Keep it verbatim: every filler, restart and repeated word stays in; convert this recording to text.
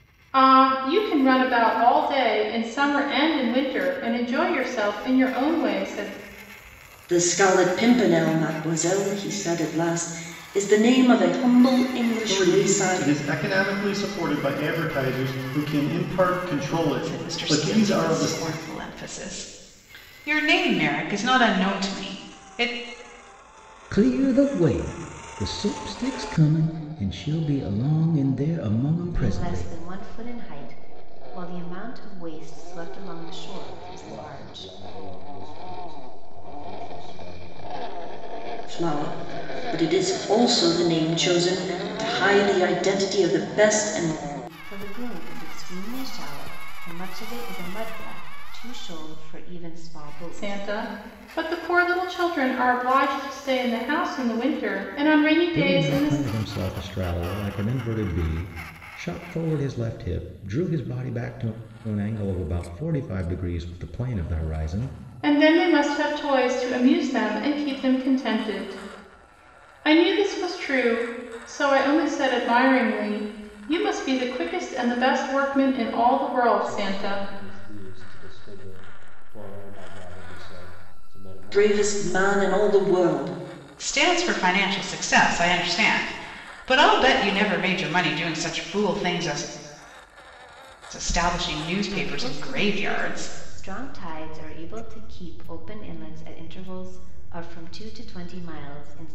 Um, you can run about all day in summer and in winter and enjoy yourself in your own way, said The Scarlet Pimpernel, mademoiselle, he said at last, is the name of a humble English wayside. It is economically supported by advertisers who can in part control it, Mister but Skip these are of the scornful emphasis. Your name, Merrick, is not unknown to me. It... Clear the way. The soapstick's coming, and she'll be along in there among them presently. Less than one foot in height, while the amount of waste swept along the shore was large. Flower, but it is also the name chosen to hide the identity of the best and... The lagoon is extremely shallow, and much of it is a mudflat, too shoal for even small boats. Santa, but the poor little children are obliged to stay in the house in the winter, and on rainy days in the... He planted himself astraddle like an inverted V, shot forward his left hip, drew his body back to an angle of about forty-five degrees with the plane of the horizon. And then they must have toys to amuse them and keep them contented. I knew this was true, so I only said admiringly, "You must be the quickest and the best workman in all the world, Santa." Bravest man in all the world. Stands for financial success, I understand. But I'll bet you never made your money doing such fool things as establishing newspapers in graveyards. Strong tides are able to keep open inlets at intervals of from two to twenty miles in